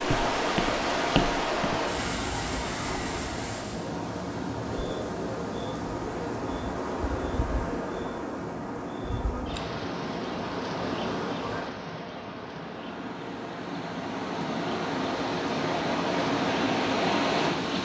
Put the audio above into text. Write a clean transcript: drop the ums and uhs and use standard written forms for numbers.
(no speech)